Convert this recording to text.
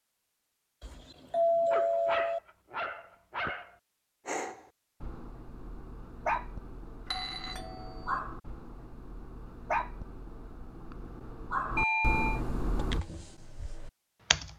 (no speech)